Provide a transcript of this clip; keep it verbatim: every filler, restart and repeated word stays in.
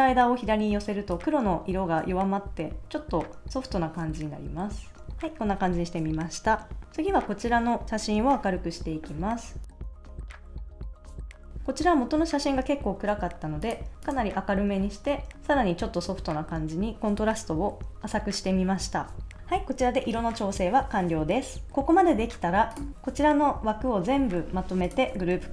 間を左に寄せると黒の色が弱まってちょっとソフトな感じになります。はい、こんな感じにしてみました。次はこちらの写真を明るくしていきます。こちらは元の写真が結構暗かったのでかなり明るめにして、さらにちょっとソフトな感じにコントラストを浅くしてみました。はい、こちらで色の調整は完了です。ここまでできたらこちらの枠を全部まとめてグループ